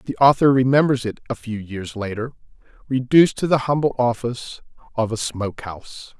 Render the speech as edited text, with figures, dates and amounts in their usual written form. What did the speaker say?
The author remembers it a few years later, reduced to the humble office of a smokehouse.